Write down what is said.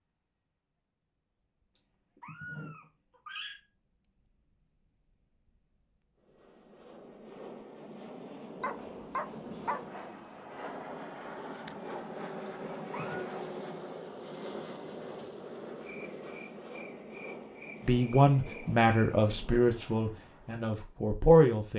be one matter of spiritual and of corporeal